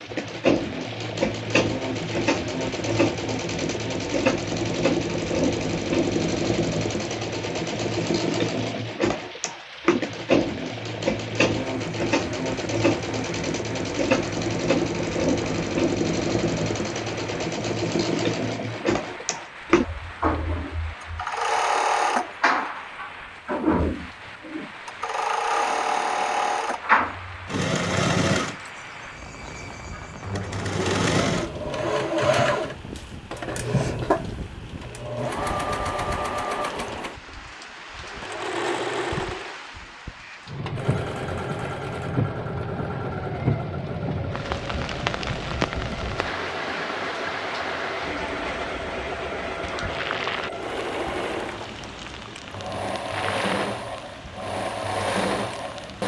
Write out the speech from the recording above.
(no speech)